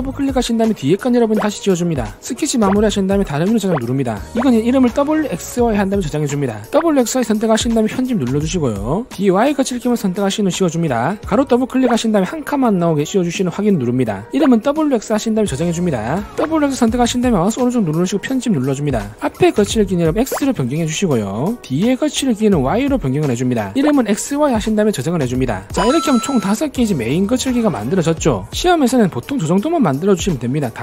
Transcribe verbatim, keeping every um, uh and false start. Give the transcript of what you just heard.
더블 클릭하신 다음에 뒤에 건 여러분이 다시 지워줍니다. 스케치 마무리하신 다음에 다른 메뉴 저장 누릅니다. 이건 이름을 더블 엑스 와이 한 다음에 저장해줍니다. 더블 엑스 와이 선택하신 다음에 편집 눌러주시고요. 뒤에 Y 거칠 키만 선택하신 후 씌워줍니다. 가로 더블 클릭하신 다음에 한 칸만 나오게 씌워주시는 확인 누릅니다. 이름은 더블 엑스 하신 다음에 저장해줍니다. 더블 엑스 선택하신 다음에 마우스 오른쪽 누르시고 편집 눌러줍니다. 앞에 거칠 키는 여러분 X로 변경해주시고요. 뒤에 거칠 키는 Y로 변경을 해줍니다. 이름은 엑스 와이 하신 다음에 저장을 해줍니다. 자, 이렇게 하면 총 다섯 개 이제 메인 거칠기가 만들어졌죠. 시험에서는 보통 저 정도만 만들어주시면 됩니다.